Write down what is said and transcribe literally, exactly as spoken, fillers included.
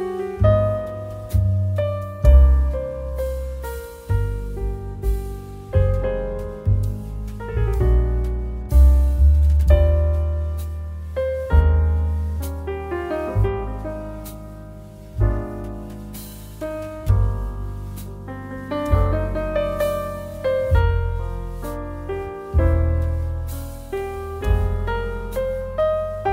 (no speech)